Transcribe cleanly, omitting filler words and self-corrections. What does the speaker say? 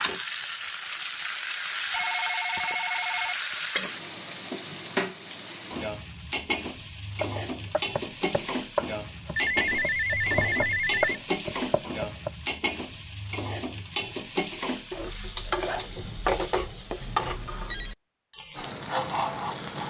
(no speech)